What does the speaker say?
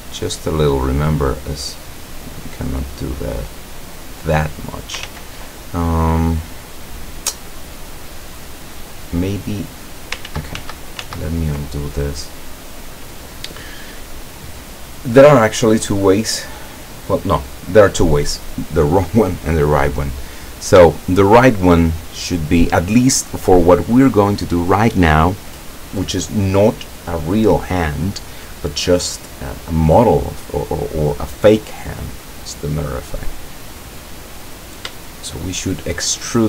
Just a little, remember, as you cannot do that much. Maybe, okay, let me undo this. There are actually two ways. Well, no, there are two ways, the wrong one and the right one. So the right one should be, at least for what we're going to do right now, which is not a real hand, but just a model or a fake hand. It's the mirror effect. So we should extrude